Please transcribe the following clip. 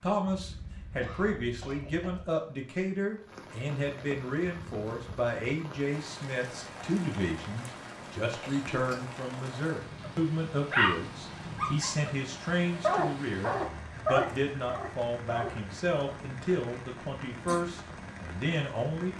Thomas had previously given up Decatur and had been reinforced by A.J. Smith's 2 divisions just returned from Missouri. Movement upwards, he sent his trains to the rear, but did not fall back himself until the 21st, and then only